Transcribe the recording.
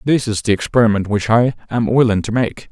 This is the experiment which I am willing to make.